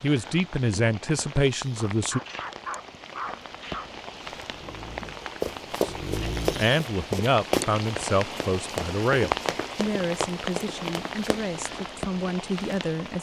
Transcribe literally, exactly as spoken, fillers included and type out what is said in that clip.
He was deep in his anticipations of the Super and, looking up, found himself close by the rail. Embarrassing position, and the rest looked from one to the other as